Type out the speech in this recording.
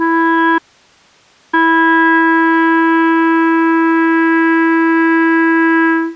(no speech)